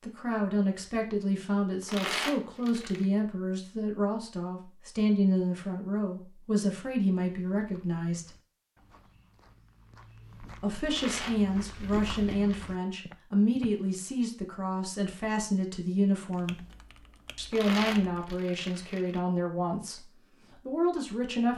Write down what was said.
The crowd unexpectedly found itself so close to the emperors that Rostov, standing in the front row, was afraid he might be recognized. Officious hands, Russian and French, immediately seized the cross and fastened it to the uniform. Scale mining operations carried on there once. The world is rich enough